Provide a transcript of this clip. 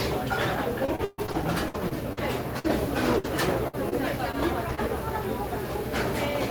(no speech)